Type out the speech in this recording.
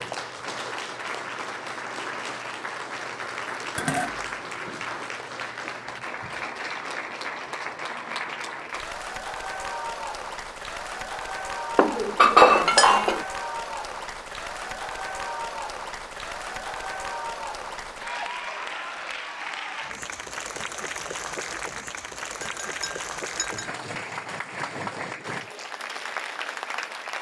(no speech)